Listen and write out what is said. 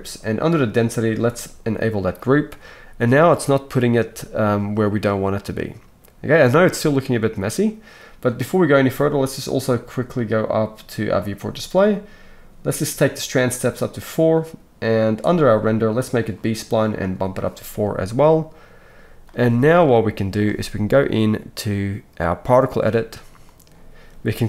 And under the density, let's enable that group. And now it's not putting it where we don't want it to be. Okay, I know it's still looking a bit messy, but before we go any further, let's just also quickly go up to our viewport display. Let's just take the strand steps up to 4, and under our render, let's make it B-spline and bump it up to 4 as well. And now what we can do is we can go in to our particle edit. We can